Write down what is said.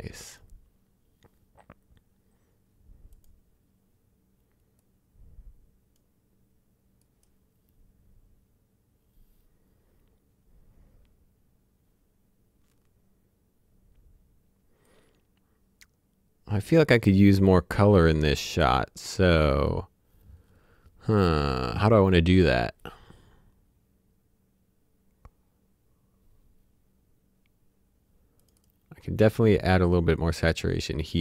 です。I feel like I could use more color in this shot, so how do I want to do that? I can definitely add a little bit more saturation here.